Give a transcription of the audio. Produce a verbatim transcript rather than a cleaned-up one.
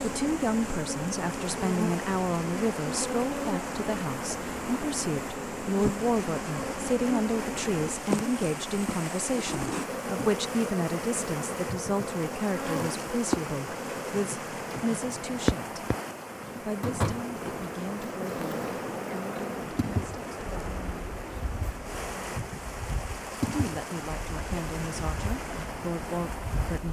The two young persons, after spending an hour on the river, strolled back to the house and perceived Lord Warburton sitting under the trees and engaged in conversation, of which even at a distance the desultory character was appreciable, with Missus Touchett. By this time it began to grow dark, and the steps to the Do let me light your candle, Miss Archer, Lord Warburton